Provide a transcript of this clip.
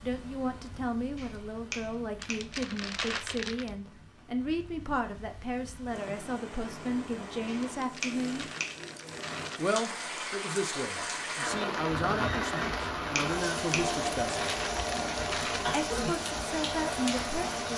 Don't you want to tell me what a little girl like you did in a big city and read me part of that Paris letter I saw the postman give Jane this afternoon? Well, it was this way. You see, I was out after snacks, and I went out for history stuff. Expo success in the first